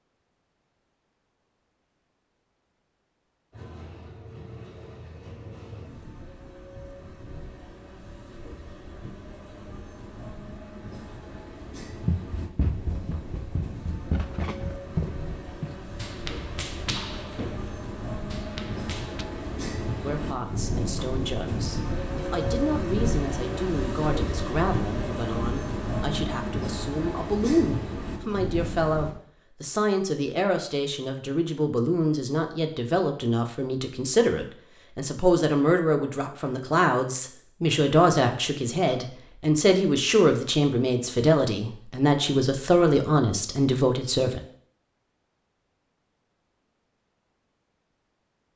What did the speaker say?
Were pots and stone jugs. I did not reason as I do in regard to this gravel, he went on. I should have to assume a balloon. My dear fellow, the science of the aerostation of dirigible balloons is not yet developed enough for me to consider it, and suppose that a murderer would drop from the clouds. M. Darzac shook his head, and said he was sure of the chambermaid's fidelity, and that she was a thoroughly honest and devoted servant.